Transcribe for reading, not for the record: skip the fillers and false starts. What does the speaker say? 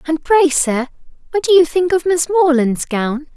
And pray, sir, what do you think of Miss Morland's gown?